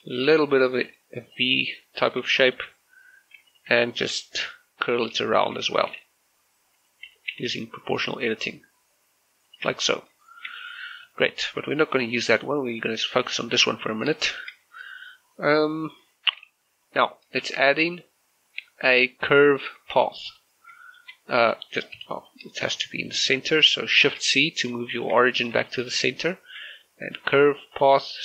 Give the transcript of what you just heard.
little bit of a V type of shape, and just curl it around as well, using proportional editing, like so. Great, but we're not going to use that one. We're going to focus on this one for a minute. Now, let's add in a curve path. It has to be in the center, so Shift-C to move your origin back to the center, and curve path